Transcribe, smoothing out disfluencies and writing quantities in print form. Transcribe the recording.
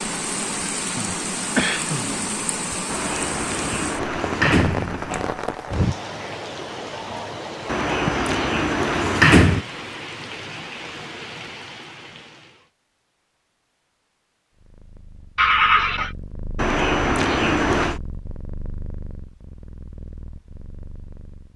(no speech)